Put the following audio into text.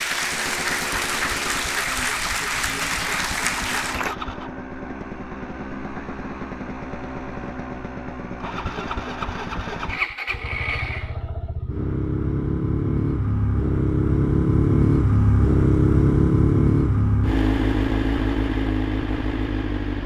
(no speech)